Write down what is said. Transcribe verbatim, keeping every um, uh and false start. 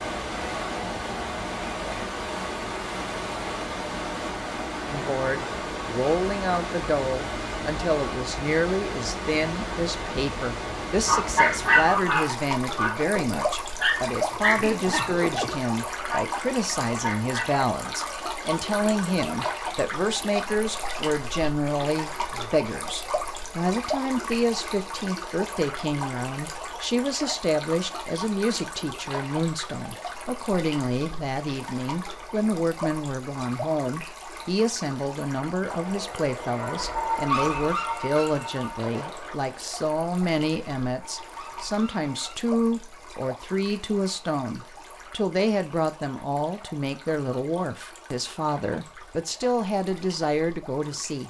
board, rolling out the dough until it was nearly as thin as paper. This success flattered his vanity very much, but his father discouraged him by criticizing his ballads and telling him that verse makers were generally beggars. By the time Thea's fifteenth birthday came around, she was established as a music teacher in Moonstone. Accordingly, that evening, when the workmen were gone home, he assembled a number of his playfellows, and they worked diligently, like so many emmets, sometimes two or three to a stone, till they had brought them all to make their little wharf. His father, but still had a desire to go to sea.